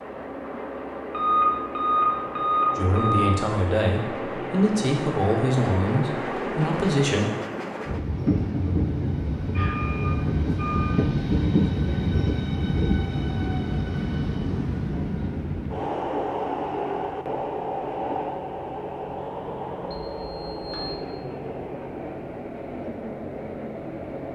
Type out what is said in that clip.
During the entire day, in the teeth of all his longings and opposition,